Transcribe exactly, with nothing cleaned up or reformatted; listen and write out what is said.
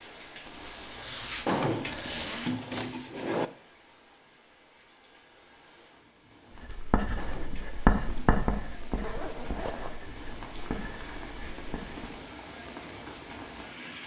(no speech)